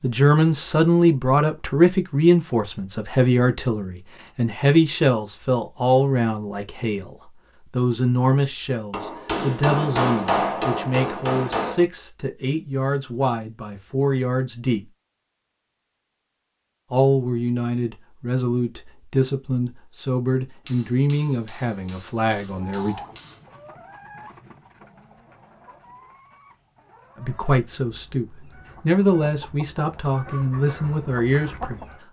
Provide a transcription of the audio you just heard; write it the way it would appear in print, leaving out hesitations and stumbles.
The Germans suddenly brought up terrific reinforcements of heavy artillery, and heavy shells fell all round like hail. Those enormous shells, the devil's own, which make holes 6 to 8 yards wide by 4 yards deep. All were united, resolute, disciplined, sobered, and dreaming of having a flag on their return. I'd be quite so stupid. Nevertheless, we stopped talking and listened with our ears pricked.